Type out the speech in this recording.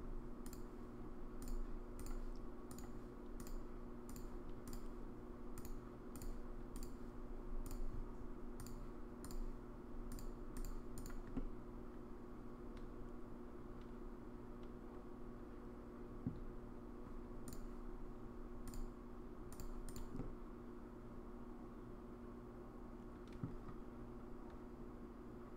(no speech)